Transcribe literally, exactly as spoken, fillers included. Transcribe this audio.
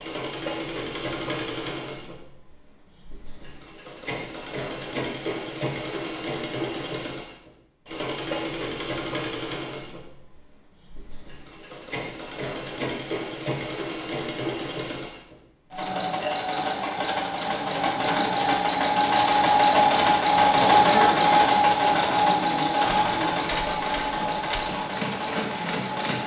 (no speech)